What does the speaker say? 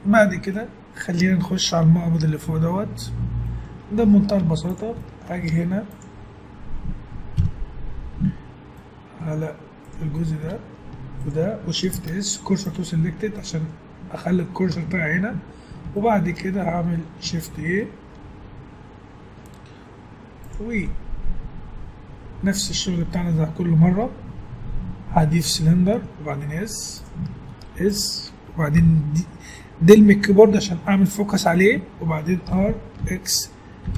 بعد كده خلينا نخش على المقبض اللي فوق دوت. ده بمنتهى البساطة هاجي هنا على الجزء ده وده وشيفت اس كورسر تو سيلكتد عشان اخلي الكورسر بتاعي هنا، وبعد كده هعمل شيفت ايه ونفس الشغل بتاعنا زي كل مرة. هضيف سلندر وبعدين اس وبعدين دي الميك بورد عشان اعمل فوكس عليه، وبعدين ار اكس